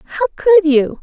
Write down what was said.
How could you?